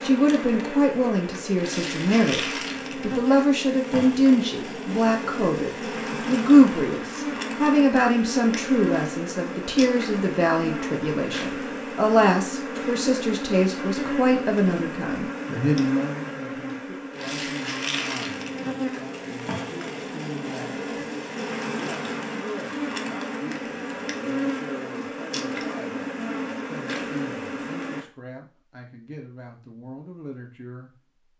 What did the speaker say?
She would have been quite willing to see her sister married, but the lover should have been dingy, black-coated, lugubrious, having about him some true lessons of the tears of the valley of tribulation. Alas, her sister's taste was quite of another kind. The hidden love scrap I could get about the world of literature